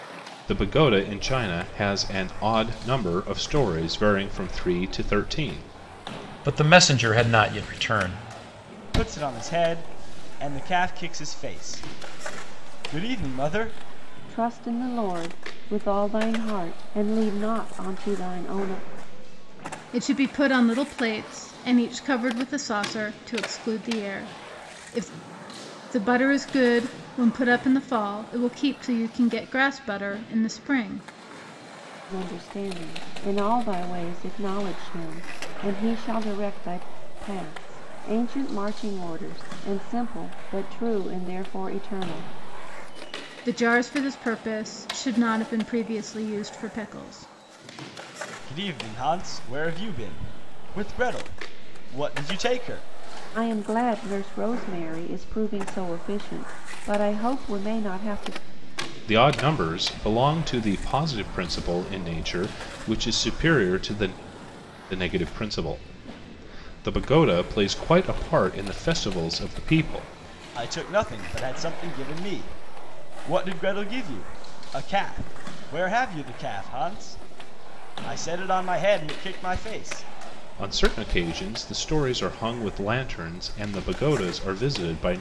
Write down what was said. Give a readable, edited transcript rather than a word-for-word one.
The pagoda in China has an odd number of stories varying from 3 to 13. But the messenger had not yet returned. He puts it on his head, and the calf kicks his face. Good evening, Mother. Trust in the Lord with all thine heart, and lean not unto thine own. It should be put on little plates, and each covered with a saucer to exclude the air. If the butter is good when put up in the fall, it will keep till you can get grass butter in the spring. Understanding. In all thy ways acknowledge him, and he shall direct thy paths. Ancient marching orders, and simple, but true, and therefore eternal. The jars for this purpose should not have been previously used for pickles. Good evening, Hans. Where have you been? With Gretel. What did you take her? I am glad Nurse Rosemary is proving so efficient, but I hope we may not have to... The odd numbers belong to the positive principle in nature, which is superior to the negative principle. The pagoda plays quite a part in the festivals of the people. I took nothing, but had something given me. What did Gretel give you? A calf. Where have you the calf, Hans? I set it on my head and it kicked my face. On certain occasions, the stories are hung with lanterns and the pagodas are visited by